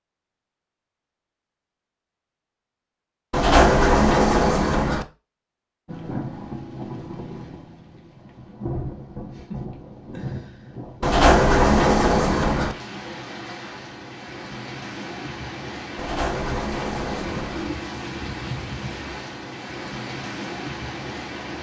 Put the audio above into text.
(no speech)